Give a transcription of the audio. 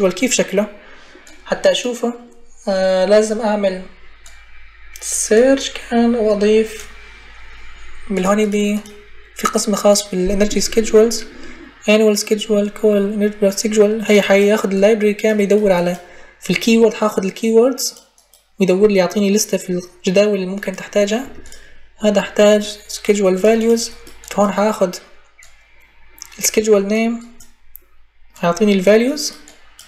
كيف شكله حتى اشوفه. لازم اعمل سيرش كان واضيف بالهوني بي في قسم خاص بالانرجي سكيدجولز annual schedule call energy schedule. هي حياخد اللايبرري كامل يدور على في الكيورد. هاخد الكيوردز ويدور لي يعطيني لستة في الجداول اللي ممكن تحتاجها. هذا احتاج schedule values فهون هاخد الschedule name هيعطيني الvalues